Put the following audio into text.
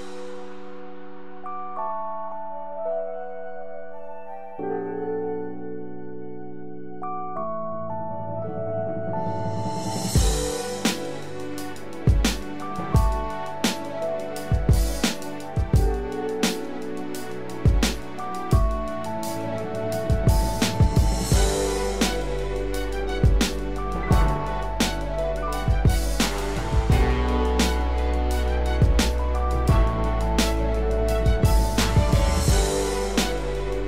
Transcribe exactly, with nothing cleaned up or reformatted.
(no speech)